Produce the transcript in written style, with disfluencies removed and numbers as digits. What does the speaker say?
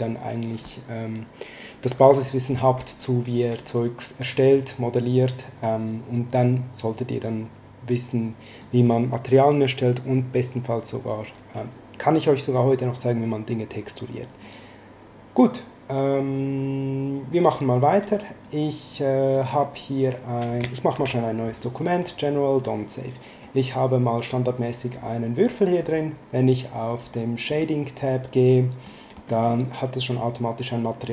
dann eigentlich das Basiswissen habt zu, wie ihr Zeugs erstellt, modelliert, und dann solltet ihr dann wissen, wie man Materialien erstellt und bestenfalls sogar, kann ich euch sogar heute noch zeigen, wie man Dinge texturiert. Gut, wir machen mal weiter. Ich habe hier ich mache mal schnell ein neues Dokument, General Don't Save. Ich habe mal standardmäßig einen Würfel hier drin. Wenn ich auf dem Shading Tab gehe, dann hat es schon automatisch ein Material